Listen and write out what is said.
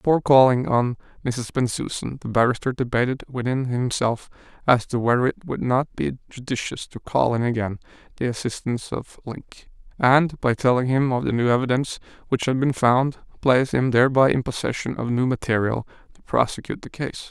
Before calling on Mrs. Bensusan, the barrister debated within himself as to whether it would not be judicious to call in again the assistance of Link, and, by telling him of the new evidence which had been found, place him thereby in possession of new material to prosecute the case.